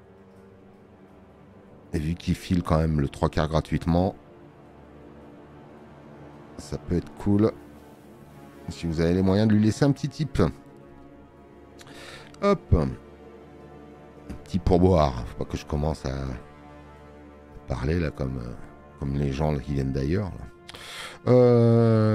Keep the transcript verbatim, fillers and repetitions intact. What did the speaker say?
Et vu qu'il file quand même le trois quarts gratuitement, ça peut être cool. Si vous avez les moyens de lui laisser un petit tip. Hop. Un petit pourboire. Faut pas que je commence à parler là comme, comme les gens là, qui viennent d'ailleurs. Euh...